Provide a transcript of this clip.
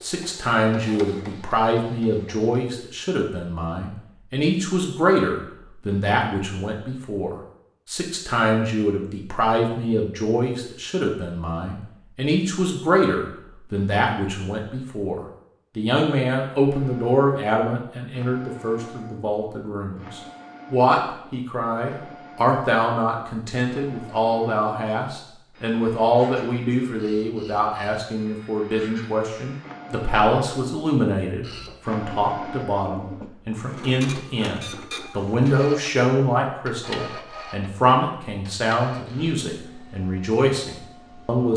6 times you have deprived me of joys that should have been mine, and each was greater than that which went before. 6 times you would have deprived me of joys that should have been mine, and each was greater than that which went before. The young man opened the door of adamant and entered the first of the vaulted rooms. "What?" he cried. "Art thou not contented with all thou hast, and with all that we do for thee without asking the forbidden question?" The palace was illuminated from top to bottom and from end to end. The windows shone like crystal, and from it came sounds of music and rejoicing. One was